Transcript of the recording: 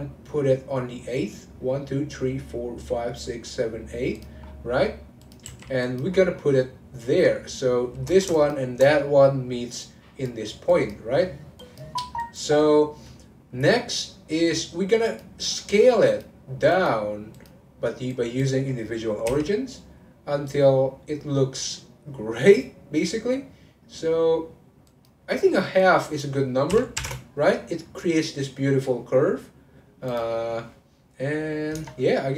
put it on the 8th. 1, 2, 3, 4, 5, 6, 7, 8, right? And we're gonna put it there. So this one and that one meets in this point, right? So next is we're gonna scale it down, but by using individual origins until it looks great, basically. So I think a half is a good number, right? It creates this beautiful curve. And yeah,